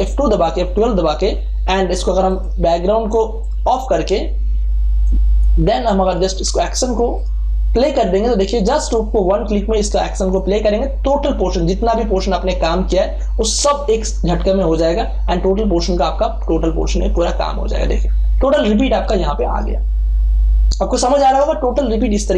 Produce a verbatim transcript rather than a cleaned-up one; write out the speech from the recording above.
F two दबा के F twelve दबा के एंड इसको अगर हम बैकग्राउंड को ऑफ करके देन हम अगर जस्ट इसको एक्शन को प्ले कर देंगे तो देखिए जस्ट आपको वन क्लिक में इसका एक्शन को प्ले करेंगे, टोटल पोर्शन जितना भी पोर्शन आपने काम किया है वो सब एक झटके में हो जाएगा एंड टोटल पोर्शन का आपका टोटल पोर्शन में पूरा काम हो जाएगा। देखिए टोटल रिपीट आपका यहाँ पे आ गया। आपको समझ आ रहा होगा टोटल रिपीट इस तरीके